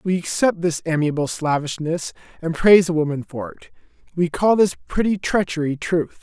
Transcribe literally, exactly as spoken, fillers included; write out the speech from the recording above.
We accept this amiable slavishness and praise the woman for it. We call this pretty treachery truth.